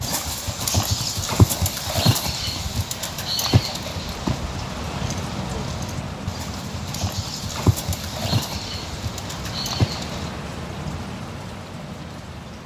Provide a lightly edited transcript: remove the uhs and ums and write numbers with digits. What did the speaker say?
(no speech)